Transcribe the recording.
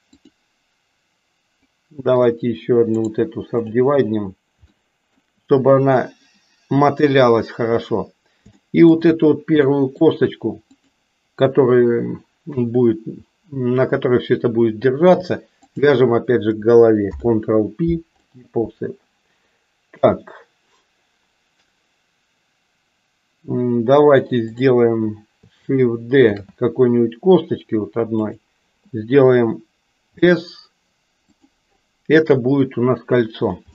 Давайте еще одну вот эту сабдивайднем, чтобы она мотылялась хорошо. И вот эту вот первую косточку, которая будет, на которой все это будет держаться, вяжем опять же к голове. Ctrl-P и Pull-Set. Так. Давайте сделаем Shift-D какой-нибудь косточки вот одной. Сделаем S. Это будет у нас кольцо.